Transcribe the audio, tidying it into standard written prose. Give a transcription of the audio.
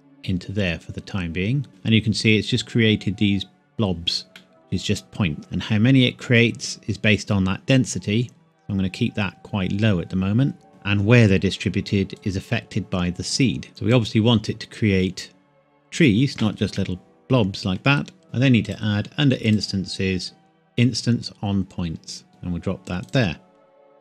into there for the time being. And you can see it's just created these blobs. It's just point, and how many it creates is based on that density. I'm going to keep that quite low at the moment, and where they're distributed is affected by the seed. So we obviously want it to create trees, not just little blobs like that. I then need to add under instances, instance on points, and we'll drop that there.